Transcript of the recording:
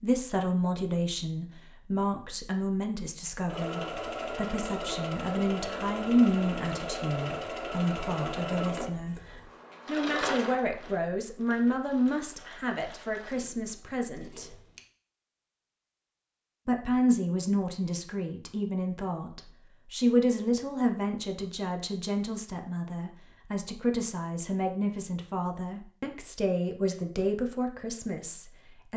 This subtle modulation marked a momentous discovery, the perception of an entirely new attitude on the part of the listener. No matter where it grows, my mother must have it for a Christmas present. But Pansy was not indiscreet, even in thought. She would as little have ventured to judge her gentle stepmother as to criticize her magnificent father. Next day was the day before Christmas,